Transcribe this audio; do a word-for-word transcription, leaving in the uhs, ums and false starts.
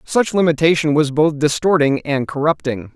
Such limitation was both distorting and corrupting.